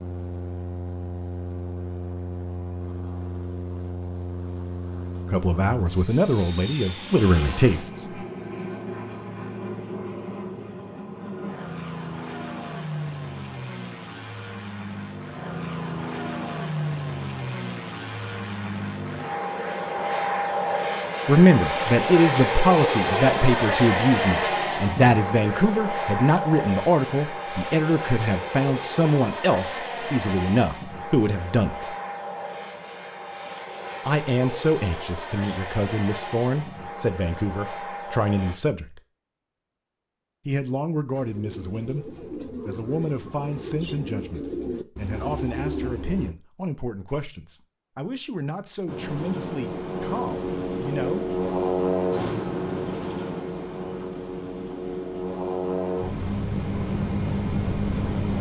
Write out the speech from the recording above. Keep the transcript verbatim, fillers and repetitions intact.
A couple of hours with another old lady of literary tastes. Remember that it is the policy of that paper to abuse me, and that if Vancouver had not written the article, the editor could have found someone else easily enough who would have done it. I am so anxious to meet your cousin, Miss Thorne, said Vancouver, trying a new subject. He had long regarded Missus Wyndham as a woman of fine sense and judgment, and had often asked her opinion on important questions. I wish you were not so tremendously calm, you know.